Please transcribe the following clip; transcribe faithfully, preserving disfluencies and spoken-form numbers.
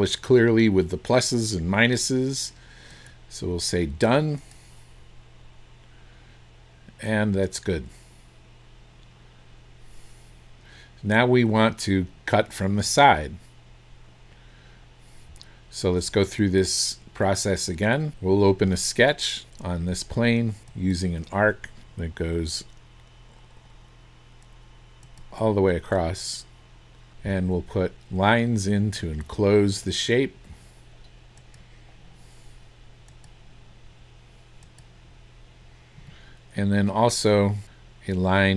clearly with the pluses and minuses. So we'll say done, and that's good. Now we want to cut from the side. So let's go through this process again. We'll open a sketch on this plane using an arc that goes all the way across, and we'll put lines in to enclose the shape. And then also a line